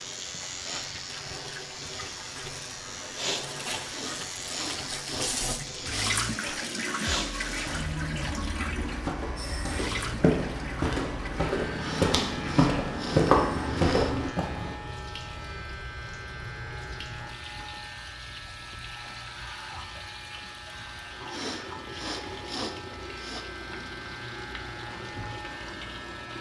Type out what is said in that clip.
(no speech)